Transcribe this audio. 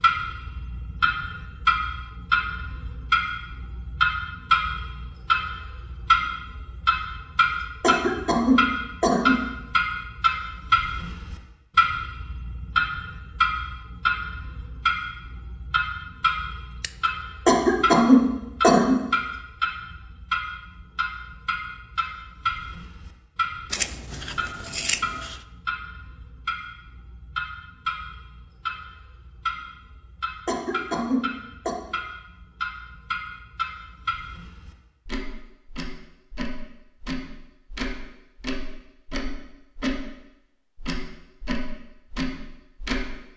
(no speech)